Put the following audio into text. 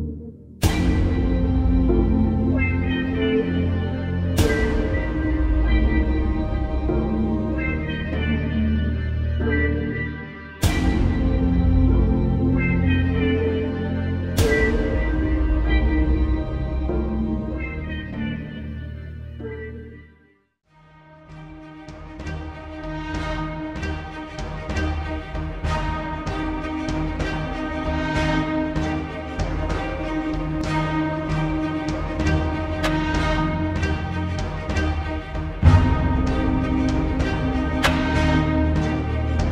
(no speech)